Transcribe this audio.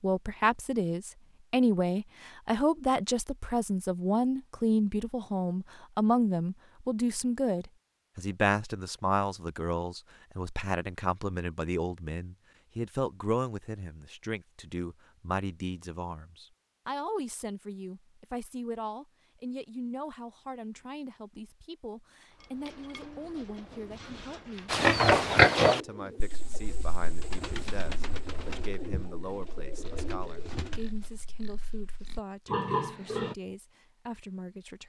Well, perhaps it is. Anyway, I hope that just the presence of one clean, beautiful home among them will do some good. As he basked in the smiles of the girls and was patted and complimented by the old men, he had felt growing within him the strength to do mighty deeds of arms. I always send for you if I see you at all, and yet you know how hard I'm trying to help these people, and that you are the only one here that can help me. I went to my fixed seat behind the teacher's desk, which gave him the lower place of the scholars. Gave Mrs. Kendall food for thought during those first few days after Margaret's return.